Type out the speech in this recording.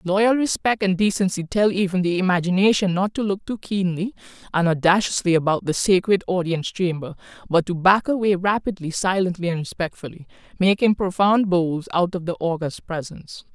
Loyal respect and decency tell even the imagination not to look too keenly and audaciously about the sacred audience chamber, but to back away rapidly, silently, and respectfully, making profound bows out of the august presence.